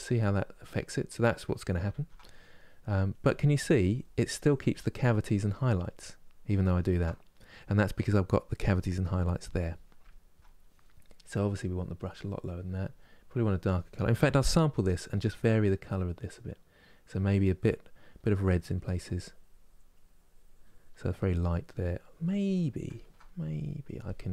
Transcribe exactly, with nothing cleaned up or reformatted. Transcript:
see how that affects it. So that's what's going to happen. Um, but can you see it still keeps the cavities and highlights even though I do that, and that's because I've got the cavities and highlights there. So obviously we want the brush a lot lower than that. Probably want a darker colour. In fact, I'll sample this and just vary the colour of this a bit. So maybe a bit bit of reds in places. So it's very light there. Maybe, maybe I can